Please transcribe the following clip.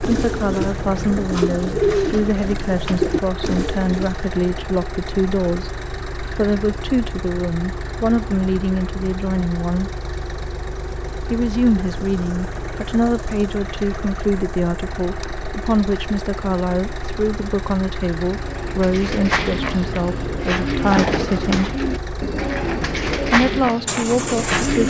With the collar fastened the windows, drew the heavy curtains across and turned rapidly to lock the two doors, for there were two to the room, one of them leading into the adjoining one. He resumed his reading, but another page or two concluded the article, upon which Mr. Carlyle threw the book on the table, rose and stretched himself, as if tired of sitting, and at last he walked off to sit